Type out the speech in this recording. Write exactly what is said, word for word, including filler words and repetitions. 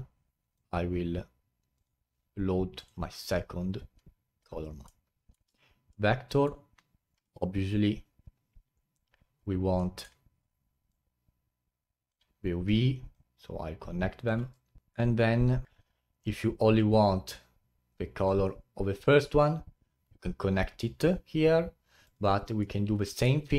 I will load my second color map. Vector, obviously we want V O V, so I'll connect them. And then if you only want the color of the first one, you can connect it here, but we can do the same thing